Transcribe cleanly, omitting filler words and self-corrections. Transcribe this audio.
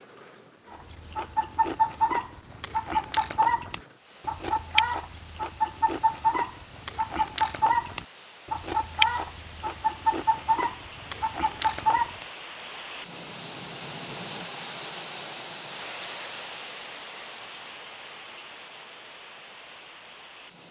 (no speech)